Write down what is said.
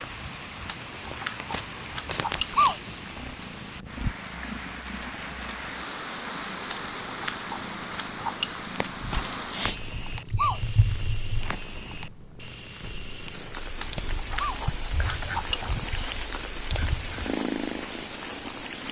(no speech)